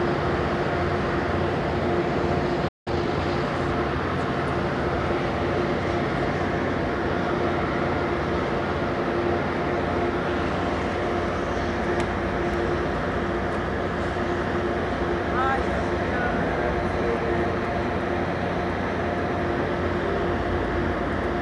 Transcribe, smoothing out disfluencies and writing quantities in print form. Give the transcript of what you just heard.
(no speech)